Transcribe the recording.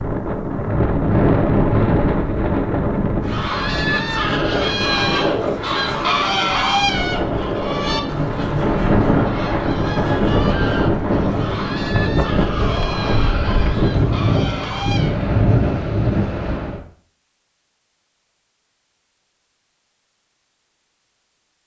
(no speech)